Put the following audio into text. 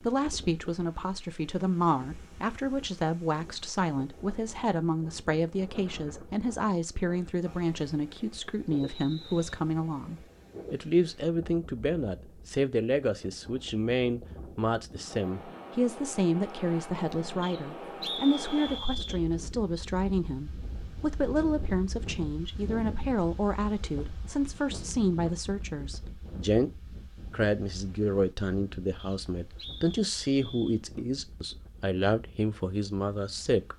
The last speech was an apostrophe to the Mar, after which Zeb waxed silent, with his head among the spray of the acacias, and his eyes peering through the branches in acute scrutiny of him who was coming along. "It leaves everything to Bernard, save the legacies, which remain much the same." "He is the same that carries the headless rider, and this weird equestrian is still bestriding him, with but little appearance of change, either in apparel or attitude, since first seen by the searchers." "Jane," cried Mrs. Gilroy, turning to the housemaid, "don't you see who it is? I loved him for his mother's sake."